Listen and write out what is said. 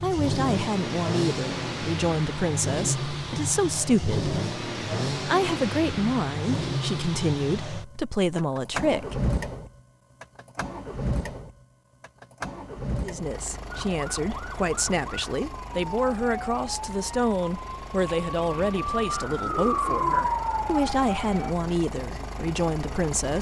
I wished I hadn't one either, rejoined the princess. It is so stupid. I have a great mind, she continued, to play them all a trick. Business, she answered, quite snappishly. They bore her across to the stone, where they had already placed a little boat for her. I wished I hadn't one either, rejoined the princess.